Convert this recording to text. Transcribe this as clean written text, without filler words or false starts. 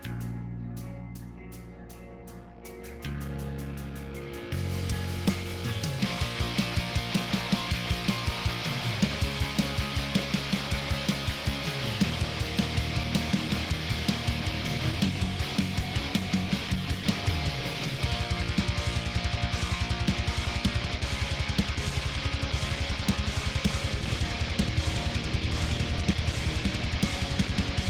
(no speech)